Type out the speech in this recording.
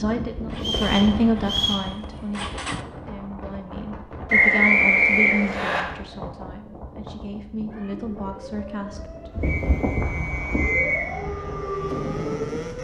So I did not offer anything of that kind when he came by me. We began on to be intimate after some time, and she gave me the little box or casket.